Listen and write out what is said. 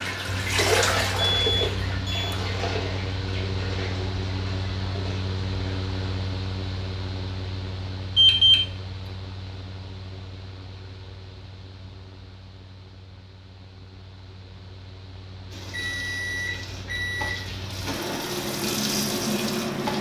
(no speech)